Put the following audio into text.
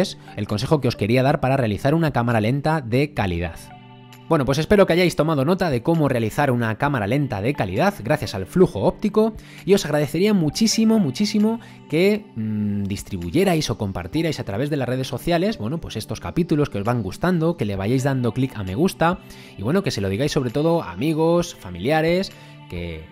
es el consejo que os quería dar para realizar una cámara lenta de calidad. Bueno, pues espero que hayáis tomado nota de cómo realizar una cámara lenta de calidad gracias al flujo óptico, y os agradecería muchísimo que distribuyerais o compartierais a través de las redes sociales, bueno, pues estos capítulos que os van gustando, que le vayáis dando clic a me gusta, y bueno, que se lo digáis sobre todo a amigos, familiares, que